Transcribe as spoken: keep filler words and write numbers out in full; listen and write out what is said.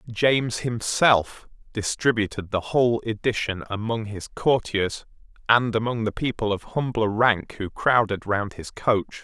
James himself distributed the whole edition among his courtiers and among the people of humbler rank who crowded round his coach.